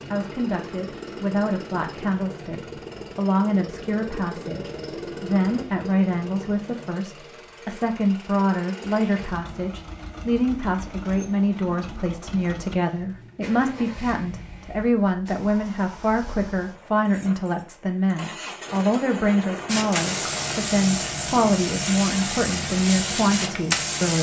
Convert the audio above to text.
I was conducted, without a flat candlestick, along an obscure passage, then, at right angles with the first, a second broader, lighter passage, leading past a great many doors placed near together. It must be patent to every one that women have far quicker, finer intellects than men. Although their brains are smaller, but then quality is more important than mere quantity, surely.